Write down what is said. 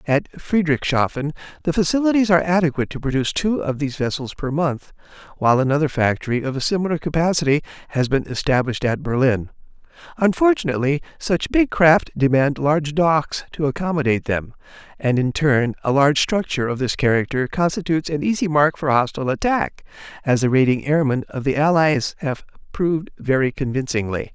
At Friedrichshafen, the facilities are adequate to produce 2 of these vessels per month, while another factory of a similar capacity has been established at Berlin. Unfortunately, such big craft demand large docks to accommodate them, and in turn, a large structure of this character constitutes an easy mark for hostile attack, as the raiding airmen of the Allies have proved very convincingly.